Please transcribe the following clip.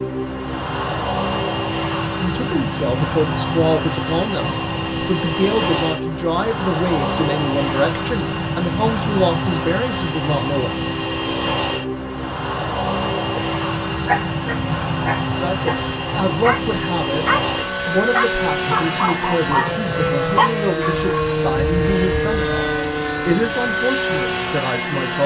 In Turkensdale, before the squall was upon them, but the gale did not drive the waves in any one direction, and the helmsman lost his bearings and did not know it. That's it. As luck would have it, one of the passengers who was terribly seasick was hanging over the ship's side using his stomach. "It is unfortunate," said I to myself,